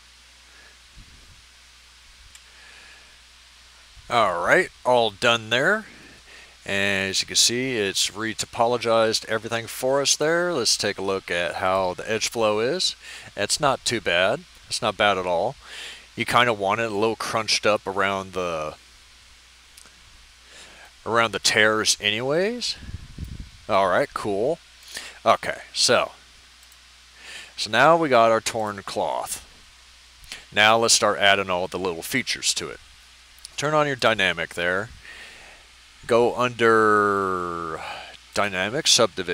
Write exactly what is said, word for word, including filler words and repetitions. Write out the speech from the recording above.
Alright, all done there. And as you can see, it's retopologized everything for us there. Let's take a look at how the edge flow is. It's not too bad. It's not bad at all. You kind of want it a little crunched up around the around the tears anyways. Alright, cool. Okay, so so now we got our torn cloth. Now let's start adding all the little features to it. Turn on your dynamic there. Go under Dynamic Subdivision.